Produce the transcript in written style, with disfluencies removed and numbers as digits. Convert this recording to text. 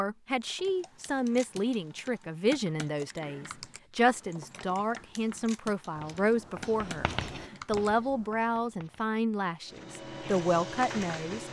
Or had she some misleading trick of vision in those days? Justin's dark, handsome profile rose before her. The level brows and fine lashes, the well-cut nose,